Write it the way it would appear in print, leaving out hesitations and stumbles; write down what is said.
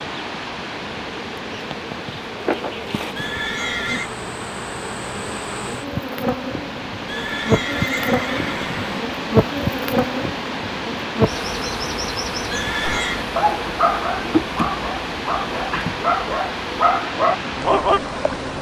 (no speech)